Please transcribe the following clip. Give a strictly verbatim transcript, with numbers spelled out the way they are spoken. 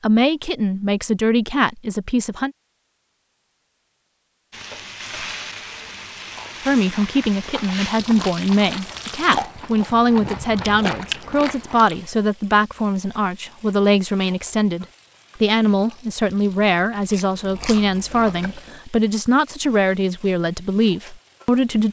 A May kitten makes a dirty cat is a piece of hunt. Hermie from keeping a kitten that had been born in May. A cat, when falling with its head downwards, curls its body so that the back forms an arch, while the legs remain extended. The animal is certainly rare, as is also Queen Anne's farthing, but it is not such a rarity as we are led to believe. In order to